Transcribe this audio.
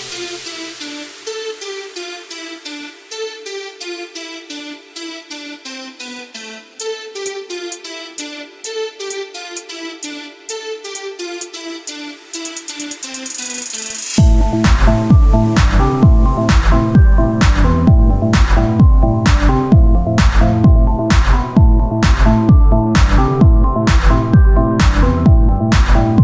(no speech)